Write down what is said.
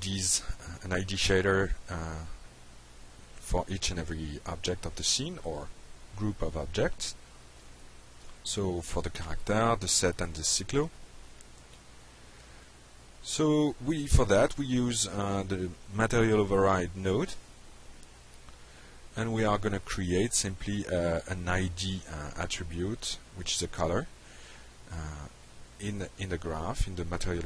an ID shader for each and every object of the scene or group of objects. So for the character, the set and the cyclo. So for that we use the material override node, and we are going to create simply an ID attribute, which is a color, in the graph, in the material